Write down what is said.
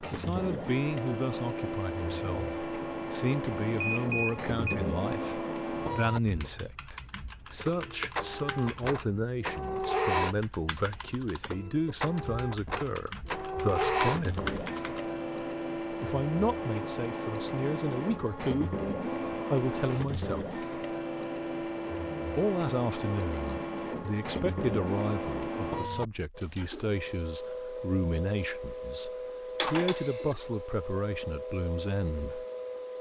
The silent being who thus occupied himself seemed to be of no more account in life than an insect. Such sudden alternations from mental vacuity do sometimes occur, thus quietly. If I'm not made safe from sneers in a week or two, I will tell him myself. All that afternoon, the expected arrival of the subject of Eustatia's ruminations created a bustle of preparation at Bloom's End.